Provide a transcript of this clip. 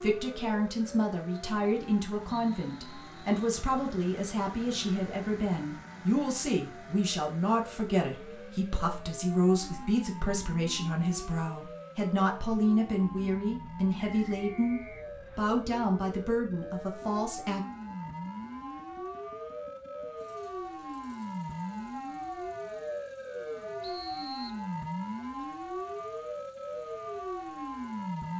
Victor Carrington's mother retired into a convent, and was probably as happy as she had ever been. "You will see. We shall not forget it." He puffed as he rose with beads of perspiration on his brow. Had not Paulina been weary and heavy laden, bowed down by the burden of a false act?